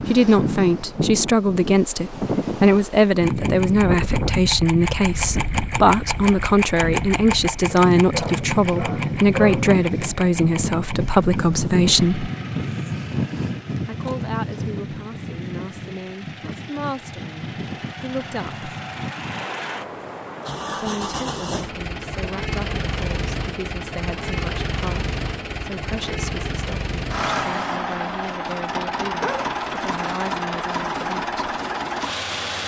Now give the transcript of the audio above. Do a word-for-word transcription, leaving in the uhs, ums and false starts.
She did not faint, she struggled against it, and it was evident that there was no affectation in the case, but, on the contrary, an anxious desire not to give trouble, and a great dread of exposing herself to public observation. I called out as we were passing, and asked the man, "What's the master, ma'am?" He looked up, so intent was their gaze, so wrapped up in affairs, the business they had so much at heart, so precious was the stocking, which apparently they never dared leave, that they had eyes in those eyes that looked.